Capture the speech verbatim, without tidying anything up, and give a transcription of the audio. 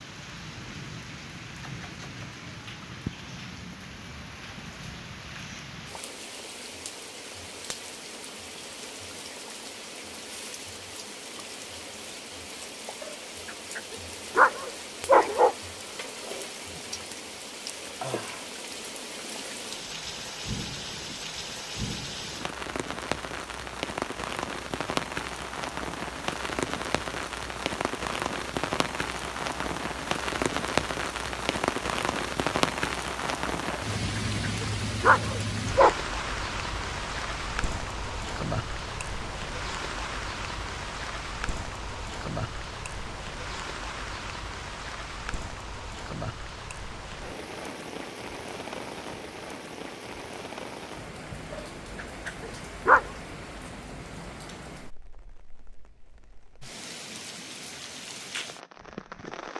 (no speech)